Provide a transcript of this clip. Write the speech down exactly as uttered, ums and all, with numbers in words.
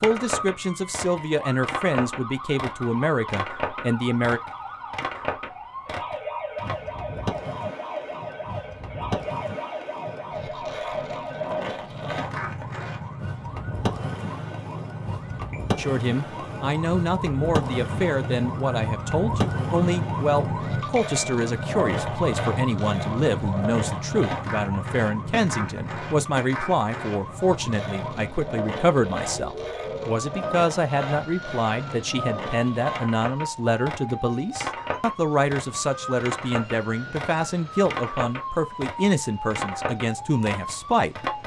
Full descriptions of Sylvia and her friends would be cabled to America, and the American... assured him, "I know nothing more of the affair than what I have told you. Only, well, Colchester is a curious place for anyone to live who knows the truth about an affair in Kensington," was my reply, for fortunately I quickly recovered myself. Was it because I had not replied that she had penned that anonymous letter to the police? Not the writers of such letters be endeavoring to fasten guilt upon perfectly innocent persons against whom they have spite.